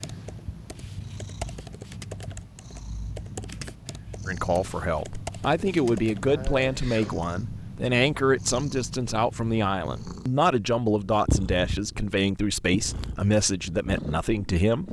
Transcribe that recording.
And call for help. I think it would be a good plan to make one, then anchor it some distance out from the island. Not a jumble of dots and dashes conveying through space a message that meant nothing to him.